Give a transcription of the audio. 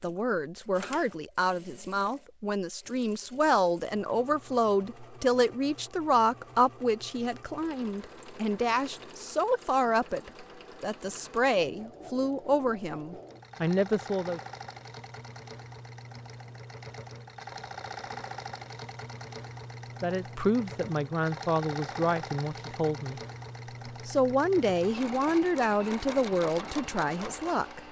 The words were hardly out of his mouth when the stream swelled and overflowed till it reached the rock up which he had climbed, and dashed so far up it that the spray flew over him. I never saw those. That it proves that my grandfather was right in what he told me. So one day he wandered out into the world to try his luck.